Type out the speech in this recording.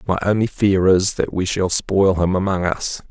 My only fear is that we shall spoil him among us.